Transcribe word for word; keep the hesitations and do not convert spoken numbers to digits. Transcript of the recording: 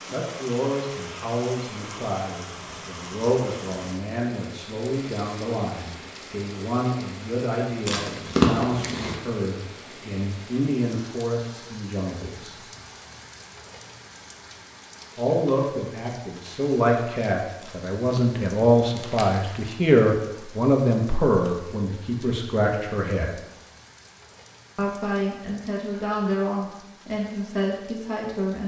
Cut floors and howls and cries. It grows while a man went slowly down the line, gave one a good idea of sounds to be heard in Indian forests and jungles. All looked and acted so like cats that I wasn't at all surprised to hear one of them purr when the keeper scratched her head. Fine and settled down there once, and himself beside her and